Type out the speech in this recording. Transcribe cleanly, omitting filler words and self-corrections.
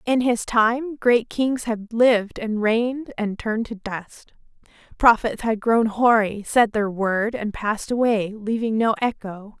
In his time, great kings had lived and reigned and turned to dust. Prophets had grown hoary, said their word, and passed away, leaving no echo.